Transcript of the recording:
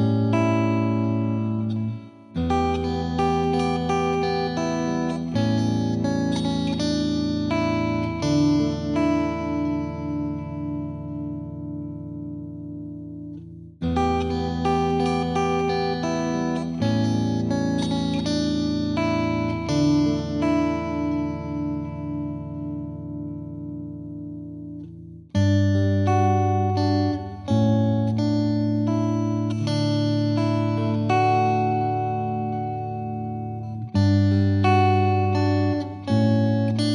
(no speech)